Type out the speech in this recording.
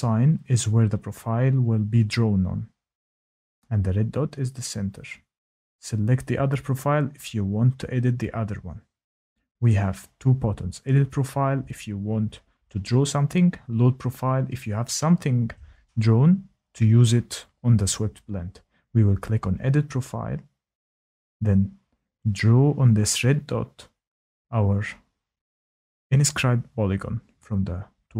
sign is where the profile will be drawn on, and the red dot is the center. Select the other profile if you want to edit the other one. We have two buttons: edit profile if you want to draw something, load profile if you have something drawn to use it on the swept blend. We will click on edit profile, then draw on this red dot our inscribed polygon from the